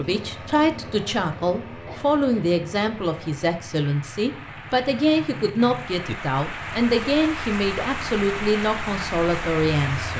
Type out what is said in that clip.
tried to chuckle, following the example of His Excellency, but again he could not get it out, and again he made absolutely no consolatory answer.